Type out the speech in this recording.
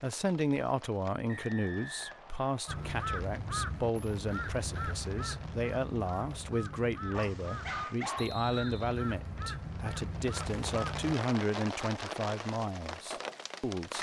Ascending the Ottawa in canoes, past cataracts, boulders and precipices, they at last, with great labour, reached the island of Allumette, at a distance of 225 miles.